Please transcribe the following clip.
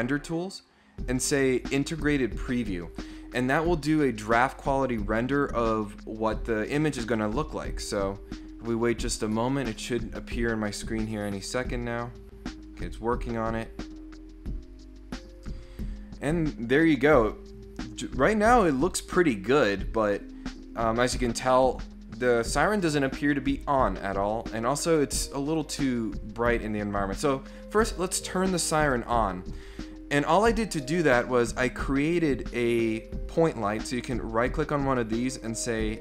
render tools and say integrated preview, and that will do a draft quality render of what the image is going to look like. So if we wait just a moment, it should appear on my screen here any second now. Okay, it's working on it. And there you go. Right now it looks pretty good, but as you can tell, the siren doesn't appear to be on at all, and also it's a little too bright in the environment. So first, let's turn the siren on. And all I did to do that was I created a point light, so you can right click on one of these and say